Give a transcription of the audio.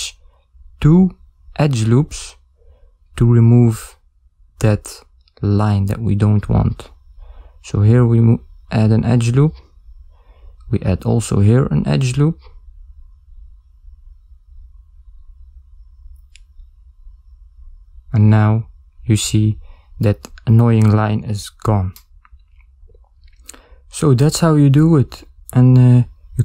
2 edge loops to remove that line that we don't want. So here we add an edge loop. We add also here an edge loop. And now you see that annoying line is gone. So that's how you do it. And